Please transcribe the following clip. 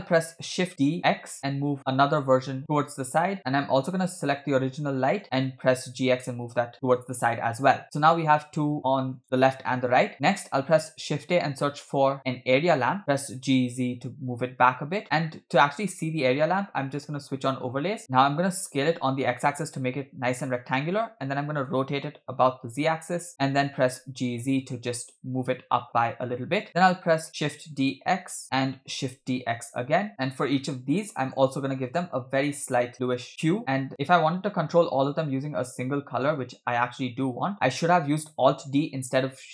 press Shift D, X and move another version towards the side. And I'm also going to select the original light and press GX and move that towards the side as well. So now we have 2 on the left and the right. Next, I'll press Shift A and search for an area lamp. Press GZ to move it back a bit. And to actually see the area lamp, I'm just going to switch on overlays. Now I'm going to scale it on the X-axis to make it nice and rectangular. And then I'm going to rotate it about the Z-axis and then press GZ to just move it up by a little bit. Then I'll press Shift DX and Shift DX again. And for each of these, I'm also going to give them a very slight bluish hue. And if I wanted to control all of them using a single color, which I actually do want, I should have used Alt D instead of